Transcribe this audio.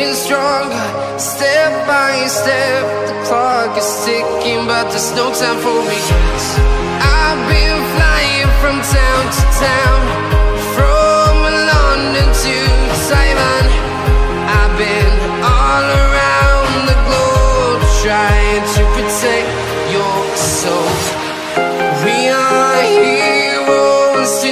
Stronger, step by step. The clock is ticking, but there's no time for regrets. I've been flying from town to town, from London to Taiwan. I've been all around the globe, trying to protect your soul. We are heroes.